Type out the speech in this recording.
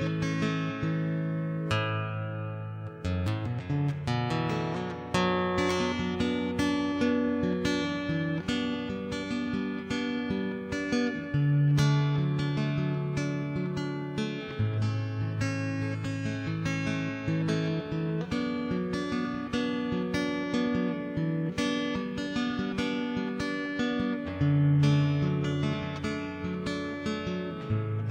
(no speech)